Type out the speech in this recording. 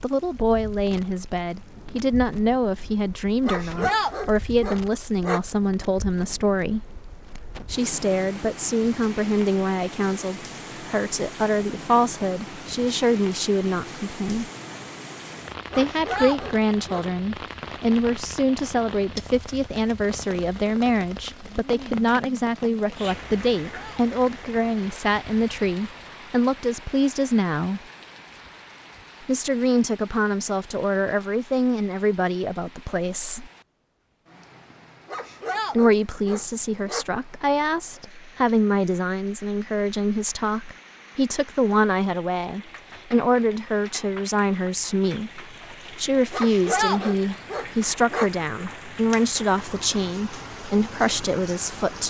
The little boy lay in his bed. He did not know if he had dreamed or not, or if he had been listening while someone told him the story. She stared, but soon comprehending why I counseled her to utter the falsehood, she assured me she would not complain. They had great-grandchildren, and were soon to celebrate the 50th anniversary of their marriage, but they could not exactly recollect the date, and old Granny sat in the tree, and looked as pleased as now. Mr. Green took upon himself to order everything and everybody about the place. "And were you pleased to see her struck?" I asked, having my designs and encouraging his talk. He took the one I had away, and ordered her to resign hers to me. She refused, and he struck her down, and wrenched it off the chain, and crushed it with his foot